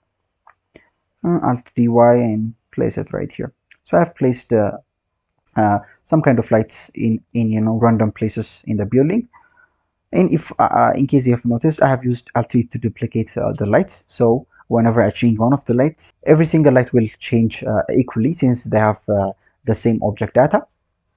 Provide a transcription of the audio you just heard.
Alt-dy and place it right here. So I've placed some kind of lights in random places in the building. And if in case you have noticed, I have used Alt-T to duplicate the lights. So whenever I change one of the lights, every single light will change equally, since they have the same object data.